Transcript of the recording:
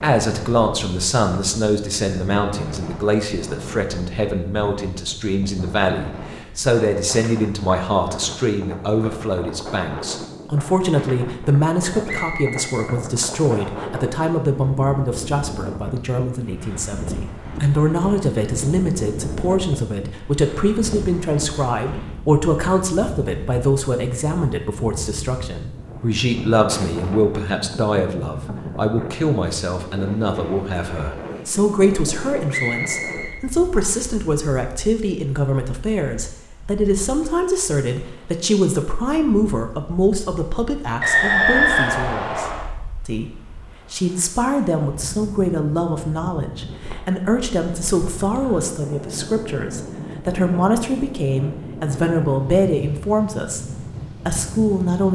As, at a glance from the sun, the snows descend the mountains and the glaciers that threatened heaven melt into streams in the valley, so there descended into my heart a stream that overflowed its banks. Unfortunately, the manuscript copy of this work was destroyed at the time of the bombardment of Strasbourg by the Germans in 1870, and our knowledge of it is limited to portions of it which had previously been transcribed or to accounts left of it by those who had examined it before its destruction. Brigitte loves me and will perhaps die of love. I will kill myself and another will have her. So great was her influence, and so persistent was her activity in government affairs, that it is sometimes asserted that she was the prime mover of most of the public acts of both these wars. She inspired them with so great a love of knowledge, and urged them to so thorough a study of the scriptures, that her monastery became, as Venerable Bede informs us, a school not only